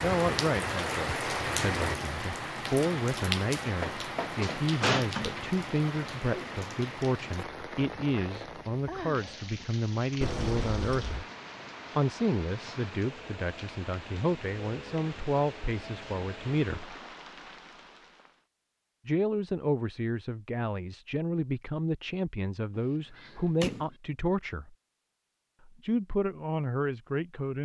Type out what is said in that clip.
Oh, what? Right. Said for with a knight-errant, if he has but 2 fingers' breadth of good fortune, it is on the cards to become the mightiest lord on earth. On seeing this, the Duke, the Duchess, and Don Quixote went some 12 paces forward to meet her. Jailers and overseers of galleys generally become the champions of those whom they ought to torture. Jude put on her his greatcoat